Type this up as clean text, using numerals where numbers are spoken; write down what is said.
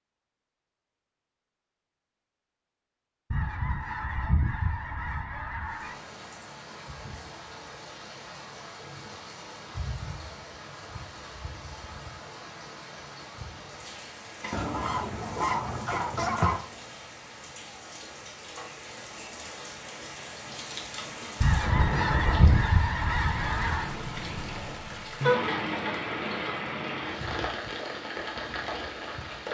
(no speech)